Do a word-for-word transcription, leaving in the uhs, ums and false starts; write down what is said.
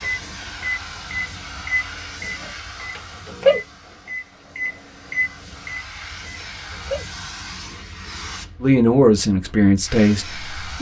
Leonora's an experienced taste.